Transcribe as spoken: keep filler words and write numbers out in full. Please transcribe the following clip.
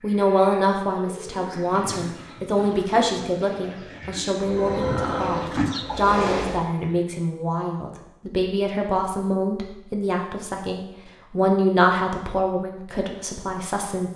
We know well enough why Missus Tubbs wants her. It's only because she's good-looking, and she'll bring more people to the ball. John knows that, and it makes him wild. The baby at her bosom moaned, in the act of sucking. One knew not how the poor woman could supply sustenance